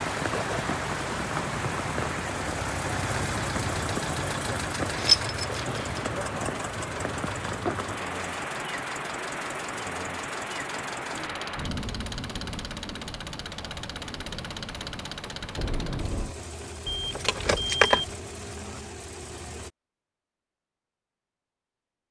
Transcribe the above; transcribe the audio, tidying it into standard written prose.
(no speech)